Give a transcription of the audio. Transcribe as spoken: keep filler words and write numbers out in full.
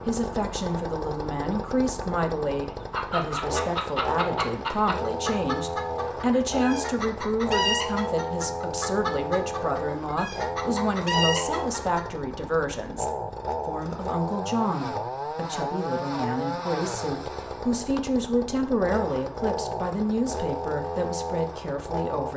His affection for the little man increased mightily, but his respectful attitude promptly changed, and a chance to reprove or discomfit his absurdly rich brother-in-law was one of his most satisfactory diversions. Form of Uncle John, a chubby little man in a gray suit, whose features were temporarily eclipsed by the newspaper that was spread carefully over